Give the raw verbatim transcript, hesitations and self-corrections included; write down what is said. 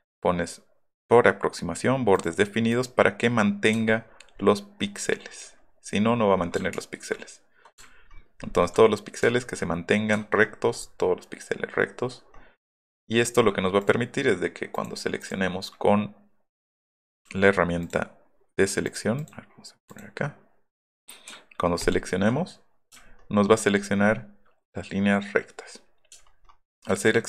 Pones por aproximación bordes definidos para que mantenga los píxeles. Si no, no va a mantener los píxeles. Entonces todos los píxeles que se mantengan rectos, todos los píxeles rectos. Y esto lo que nos va a permitir es de que cuando seleccionemos con la herramienta de selección, vamos a poner acá, cuando seleccionemos, nos va a seleccionar las líneas rectas. Al, sele